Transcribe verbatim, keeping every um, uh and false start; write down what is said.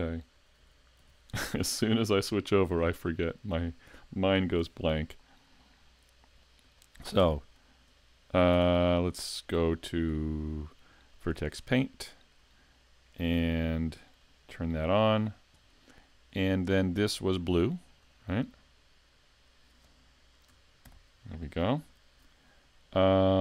Okay. As soon as I switch over, I forget. My mind goes blank. So, uh, let's go to Vertex Paint and turn that on. And then this was blue, right? There we go. Uh,